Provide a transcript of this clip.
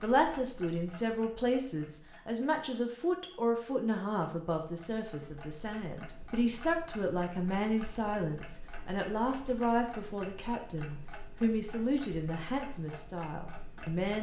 The latter stood in several places as much as a foot or a foot and a half above the surface of the sand. But he stuck to it like a man in silence, and at last arrived before the captain, whom he saluted in the handsomest style. "Men!"